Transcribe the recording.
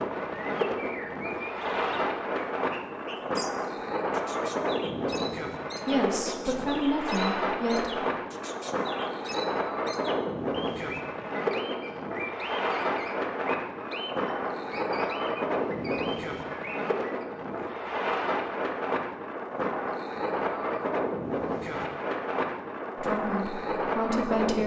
Yes, but found nothing yet. Drummer, haunted by terror.